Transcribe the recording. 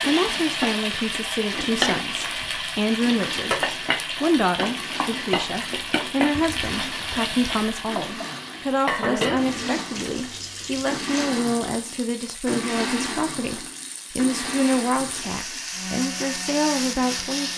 The Masters family consisted of 2 sons, Andrew and Richard, 1 daughter, Lucretia, and her husband, Captain Thomas Hall. Cut off thus unexpectedly, he left no will as to the disposal of his property. In the schooner Wildcat, and for a sale of about $25,000,